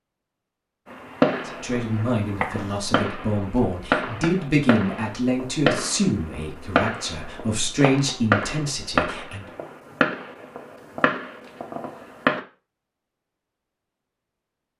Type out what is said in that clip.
The trading mind in the philosophy of Bon-Bon did begin at length to assume a character of strange intensity and